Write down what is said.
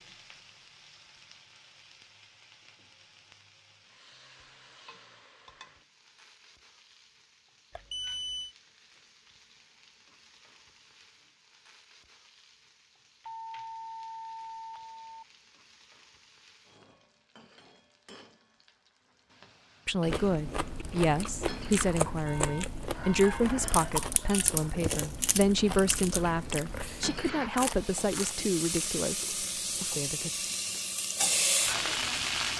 Good. Yes, he said inquiringly, and drew from his pocket pencil and paper. Then she burst into laughter. She could not help it, the sight was too ridiculous.